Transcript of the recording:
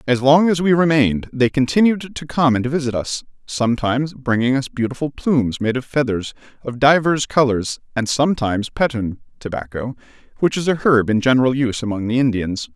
As long as we remained, they continued to come and visit us, sometimes bringing us beautiful plumes made of feathers of divers colors, and sometimes petun, tobacco, which is a herb in general use among the Indians.